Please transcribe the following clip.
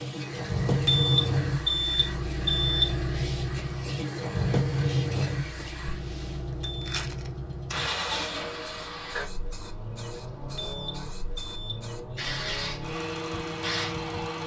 (no speech)